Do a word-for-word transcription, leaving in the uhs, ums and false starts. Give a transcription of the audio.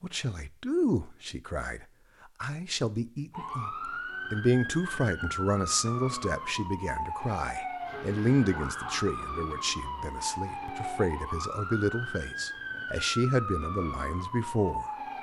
"What shall I do?" she cried. "I shall be eaten up." And being too frightened to run a single step, she began to cry, and leaned against the tree under which she had been asleep, afraid of his ugly little face, as she had been of the lion's before.